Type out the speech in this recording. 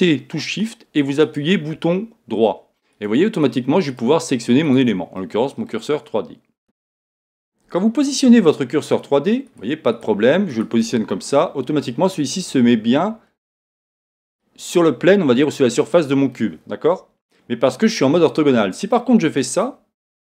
T, touche Shift, et vous appuyez bouton droit. Et vous voyez, automatiquement, je vais pouvoir sélectionner mon élément, en l'occurrence mon curseur 3D. Quand vous positionnez votre curseur 3D, vous voyez, pas de problème, je le positionne comme ça, automatiquement celui-ci se met bien sur le plane, on va dire, ou sur la surface de mon cube, d'accord? Mais parce que je suis en mode orthogonal. Si par contre je fais ça,